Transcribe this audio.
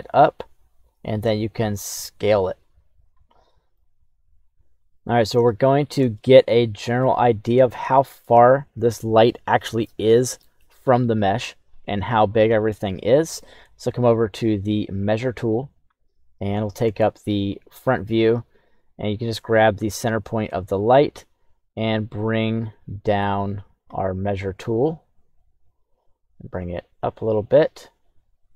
it up, and then you can scale it. Alright, so we're going to get a general idea of how far this light actually is from the mesh and how big everything is. So come over to the measure tool, and we'll take up the front view, and you can just grab the center point of the light and bring down our measure tool. Bring it up a little bit.